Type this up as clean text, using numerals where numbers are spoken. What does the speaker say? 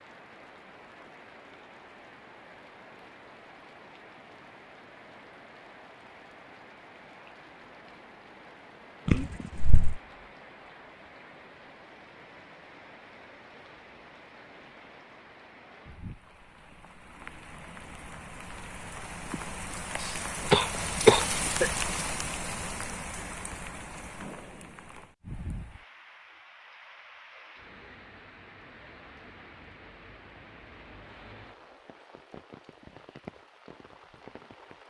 (no speech)